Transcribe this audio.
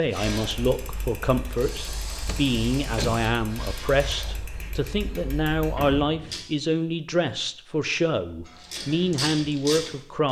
I must look for comfort, being as I am oppressed, to think that now our life is only dressed for show, mean handiwork of craft.